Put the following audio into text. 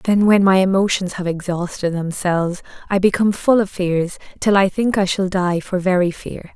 Then when my emotions have exhausted themselves, I become full of fears, till I think I shall die for very fear.